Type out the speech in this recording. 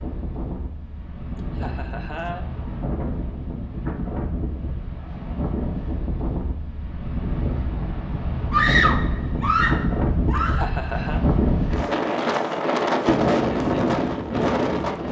Hahaha. Hahaha.